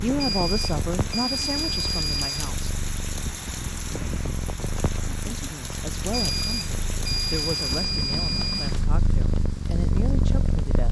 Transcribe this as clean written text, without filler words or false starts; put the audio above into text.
You have all the supper, not a sandwich has come to my house. Instruments as well have come. There was a rusty nail in my clam cocktail, and it nearly choked me to death.